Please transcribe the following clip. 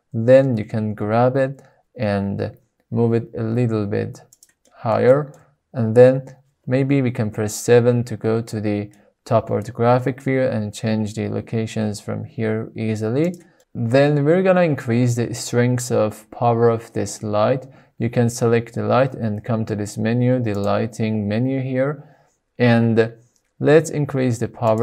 Then you can grab it and move it a little bit higher, and then maybe we can press 7 to go to the top orthographic view and change the locations from here easily. Then we're gonna increase the strength of power of this light. You can select the light and come to this menu, the lighting menu here, and let's increase the power